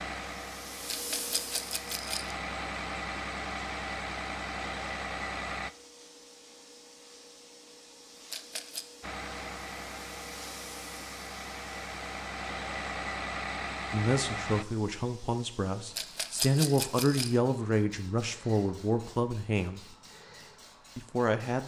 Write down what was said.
And there's the trophy which hung upon his breast. Standing Wolf uttered a yell of rage and rushed forward, war club in hand. Before I had